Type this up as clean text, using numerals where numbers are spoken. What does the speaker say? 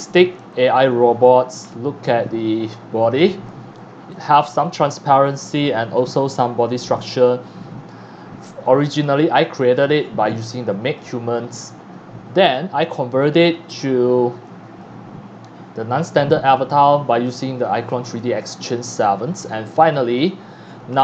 Stick AI robots, look at the body. It has some transparency and also some body structure. Originally, I created it by using the Make Humans. Then I converted it to the non-standard avatar by using the Icron 3D Exchange 7. And finally,